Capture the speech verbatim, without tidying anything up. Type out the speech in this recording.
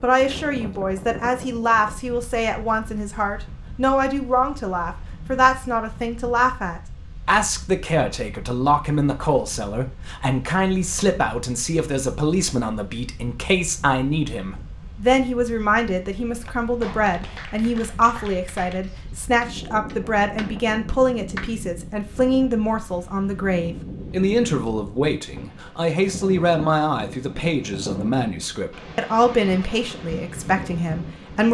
But I assure you, boys, that as he laughs, he will say at once in his heart, 'No, I do wrong to laugh, for that's not a thing to laugh at.' Ask the caretaker to lock him in the coal cellar, and kindly slip out and see if there's a policeman on the beat in case I need him." Then he was reminded that he must crumble the bread, and he was awfully excited, snatched up the bread and began pulling it to pieces and flinging the morsels on the grave. In the interval of waiting, I hastily ran my eye through the pages of the manuscript. They had all been impatiently expecting him,